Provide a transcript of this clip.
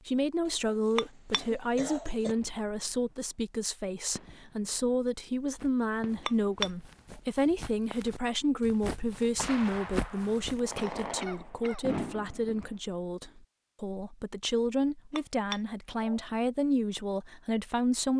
She made no struggle, but her eyes of pain and terror sought the speaker's face, and saw that he was the man Nogan. If anything, her depression grew more perversely morbid the more she was catered to, courted, flattered and cajoled. But the children, with Dan, had climbed higher than usual and had found somewhere